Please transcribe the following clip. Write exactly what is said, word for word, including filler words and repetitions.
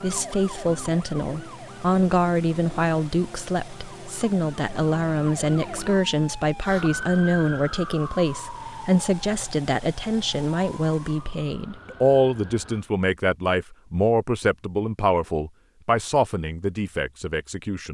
This faithful sentinel, on guard even while Duke slept, signaled that alarums and excursions by parties unknown were taking place, and suggested that attention might well be paid. All the distance will make that life more perceptible and powerful by softening the defects of execution.